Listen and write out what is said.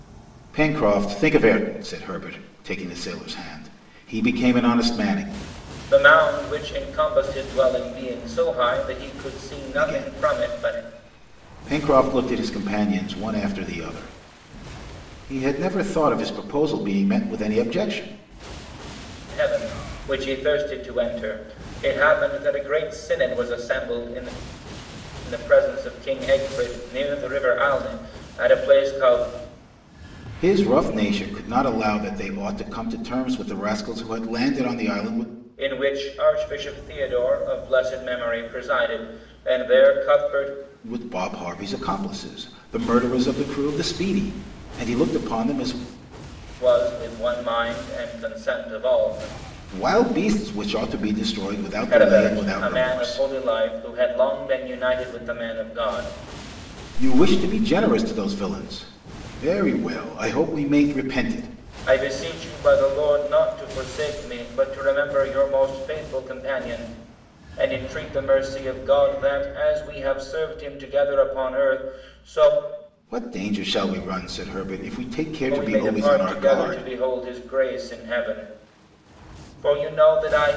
Pencroft, think of it, said Herbert, taking the sailor's hand. He became an honest man. The mound which encompassed his dwelling being so high that he could see nothing from it but... Pencroft looked at his companions one after the other. He had never thought of his proposal being met with any objection. Heaven, which he thirsted to enter. It happened that a great synod was assembled in the presence of King Egfrid near the river Alne, at a place called... His rough nature could not allow that they ought to come to terms with the rascals who had landed on the island in which Archbishop Theodore of blessed memory presided, and there Cuthbert with Bob Harvey's accomplices, the murderers of the crew of the Speedy, and he looked upon them as was with one mind and consent of all. Wild beasts which ought to be destroyed without delay and without remorse. A man of holy life who had long been united with the man of God. You wish to be generous to those villains. Very well, I hope we may repent it. I beseech you by the Lord not to forsake me, but to remember your most faithful companion, and entreat the mercy of God that, as we have served him together upon earth, so... What danger shall we run, said Herbert, if we take care to be always on our guard? To behold his grace in heaven. For you know that I